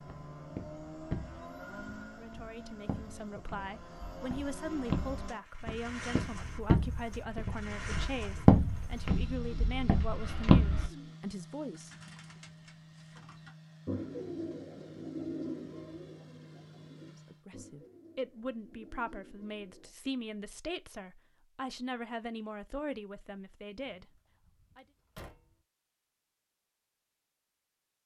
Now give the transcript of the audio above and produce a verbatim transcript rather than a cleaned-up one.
Preparatory to making some reply, when he was suddenly pulled back by a young gentleman who occupied the other corner of the chaise, and who eagerly demanded what was the news. And his voice. was aggressive. It wouldn't be proper for the maids to see me in this state, sir. I should never have any more authority with them if they did.